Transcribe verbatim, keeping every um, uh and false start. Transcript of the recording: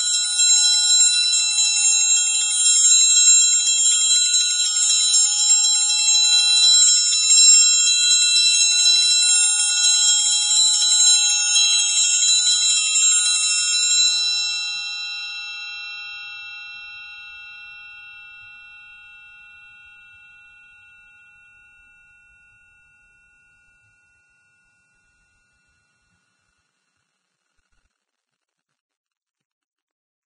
(no speech)